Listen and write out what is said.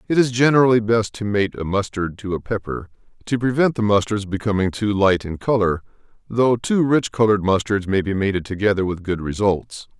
It is generally best to mate a mustard to a pepper to prevent the mustards becoming too light in color, though two rich-colored mustards may be mated together with good results.